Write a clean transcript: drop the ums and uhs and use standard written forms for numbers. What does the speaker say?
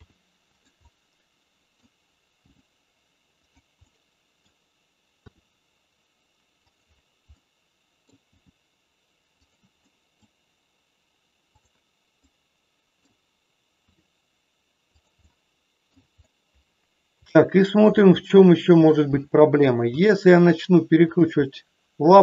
Так, и смотрим, в чем еще может быть проблема. Если я начну перекручивать лапу,